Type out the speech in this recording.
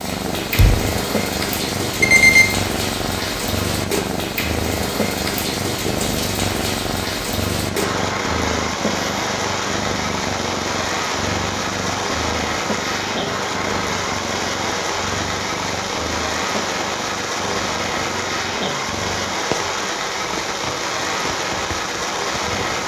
(no speech)